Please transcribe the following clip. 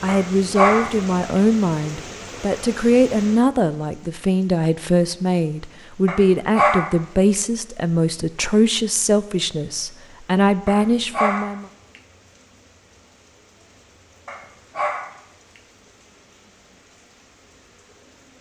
I had resolved in my own mind that to create another like the fiend I had first made would be an act of the basest and most atrocious selfishness, and I banished from my mind.